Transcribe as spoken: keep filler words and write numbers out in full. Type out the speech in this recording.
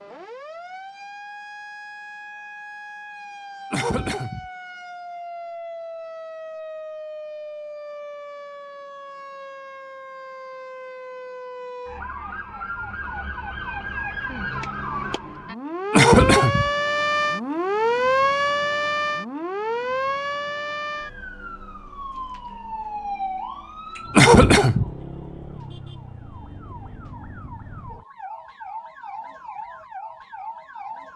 (no speech)